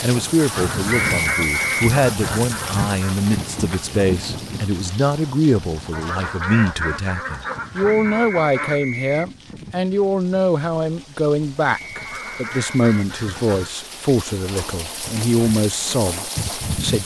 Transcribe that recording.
and it was fearful to look on the beast, who had but one eye in the midst of its base, and it was not agreeable for the like of me to attack him. You all know why I came here, and you all know how I'm going back. At this moment his voice faltered a little, and he almost sobbed. Said